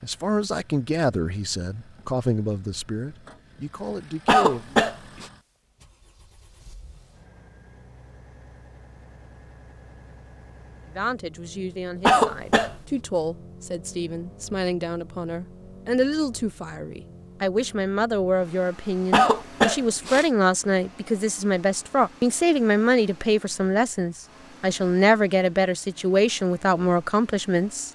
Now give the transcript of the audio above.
"As far as I can gather," he said, coughing above the spirit, "you call it decay." Advantage was usually on his side. "Too tall," said Stephen, smiling down upon her, "and a little too fiery." "I wish my mother were of your opinion. She was fretting last night because this is my best frock. I've been saving my money to pay for some lessons. I shall never get a better situation without more accomplishments."